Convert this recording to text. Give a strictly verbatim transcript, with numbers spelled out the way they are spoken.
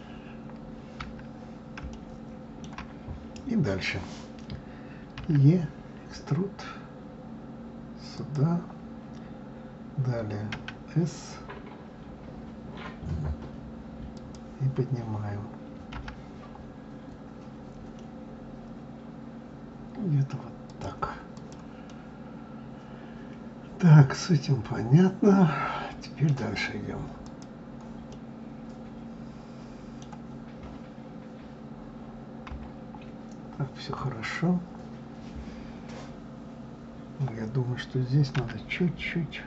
И дальше. Е, экструд. Сюда. Далее S. И поднимаем. Где-то вот так. Так, с этим понятно. Теперь дальше идем. Так, все хорошо. Я думаю, что здесь надо чуть-чуть